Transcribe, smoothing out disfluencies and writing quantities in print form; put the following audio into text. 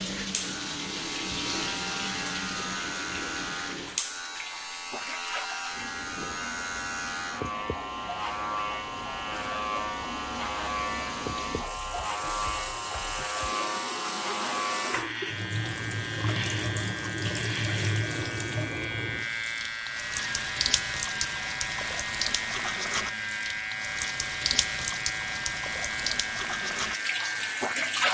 (no speech)